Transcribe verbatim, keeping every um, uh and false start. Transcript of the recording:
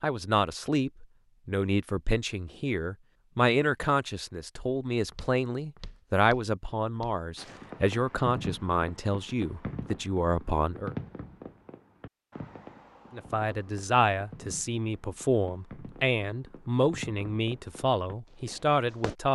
I was not asleep. No need for pinching here. My inner consciousness told me as plainly that I was upon Mars as your conscious mind tells you that you are upon Earth. Signified a desire to see me perform, and, motioning me to follow, he started with talking.